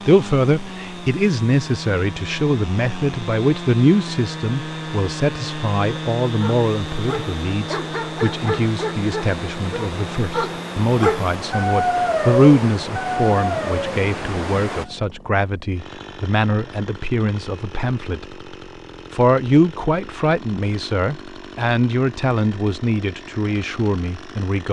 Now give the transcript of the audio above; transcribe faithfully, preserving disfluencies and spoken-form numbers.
Still further, it is necessary to show the method by which the new system will satisfy all the moral and political needs which induced the establishment of the first, modified somewhat the rudeness of form which gave to a work of such gravity the manner and appearance of a pamphlet. For you quite frightened me, sir, and your talent was needed to reassure me in regard